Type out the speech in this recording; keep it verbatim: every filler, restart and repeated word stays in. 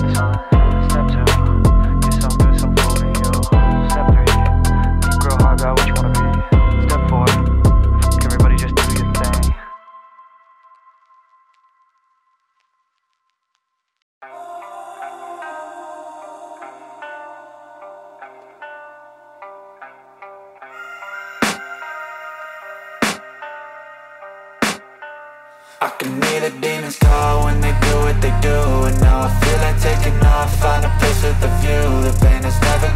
I can hear the demons call when they do what they do, and now I feel like taking off, find a place with a view. The pain is never